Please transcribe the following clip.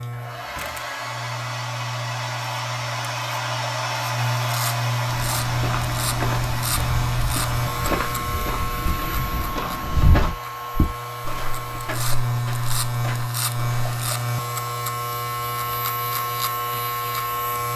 (no speech)